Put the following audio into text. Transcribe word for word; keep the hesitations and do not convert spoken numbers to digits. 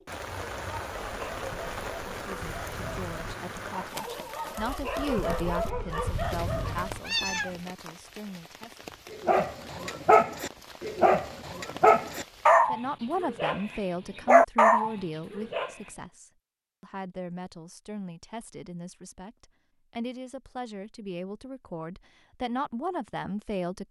George at the cottage. Not a few of the occupants of the Belford Castle had their mettle sternly tested. Yet not one of them failed to come through the ordeal with success. Had their mettle sternly tested in this respect, and it is a pleasure to be able to record that not one of them failed to